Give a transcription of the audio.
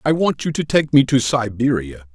I want you to take me to Siberia.